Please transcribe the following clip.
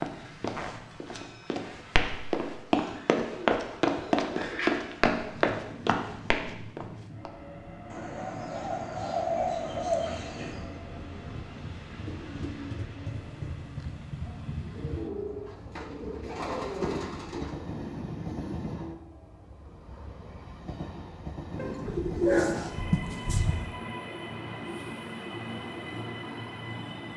(no speech)